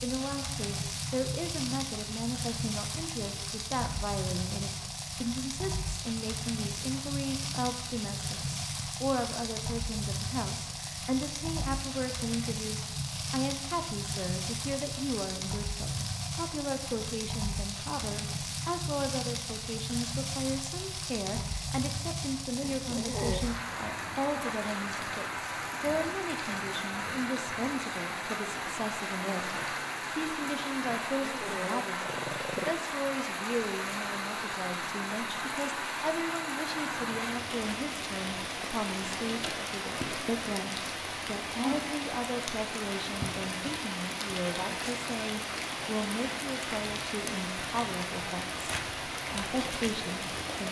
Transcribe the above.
In the last case, there is a method of manifesting our interest without violating it. It consists in making these inquiries of domestics, or of other persons of the house, and to say afterwards in interviews, "I am happy, sir, to hear that you are in good health." Popular quotations and proverbs, as well as other quotations, require some care, and except in familiar conversations are altogether misplaced. There are many conditions indispensable for the success of a narrative. These conditions are first elaborate. Best stories weary when they are multiplied too much, because everyone wishes to be an actor in his turn upon the stage of the world. Regret that every other preparation than thinking what you are about to say will make you acquire to intolerable facts. Affectation can